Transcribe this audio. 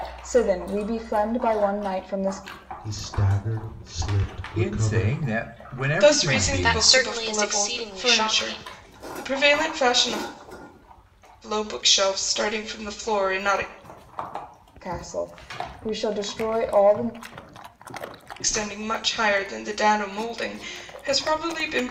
So then, we be flemmed by one knight from this... He staggered, slipped, recovered. In saying that, whenever... Thus raising the certainly is exceedingly shocking. The prevailing fashion of low bookshelves starting from the floor in not a castle. We shall destroy all the... extending much higher than the dado molding, has probably been